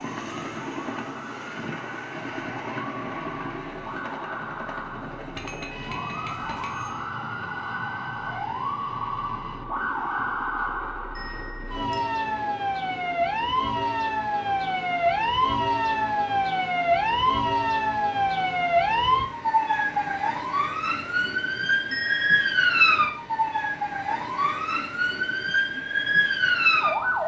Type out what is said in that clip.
(no speech)